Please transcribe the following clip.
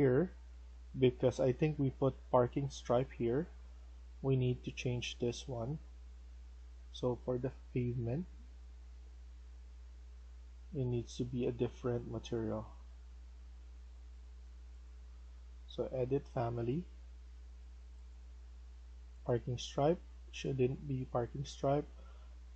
here, because I think we put parking stripe here, we need to change this one. So for the pavement, it needs to be a different material. So edit family, parking stripe shouldn't be parking stripe,